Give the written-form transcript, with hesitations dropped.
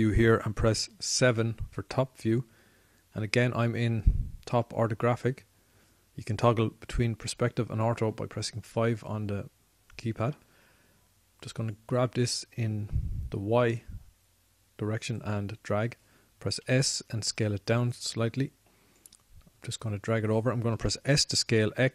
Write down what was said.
here and press 7 for top view. And again, I'm in top orthographic. You can toggle between perspective and ortho by pressing 5 on the keypad. Just going to grab this in the Y direction and drag. Press S and scale it down slightly. I'm just going to drag it over. I'm going to press S to scale X.